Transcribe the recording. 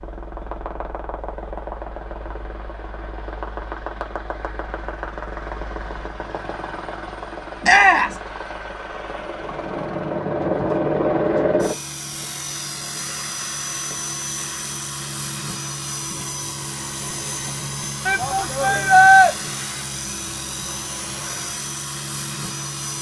Ass!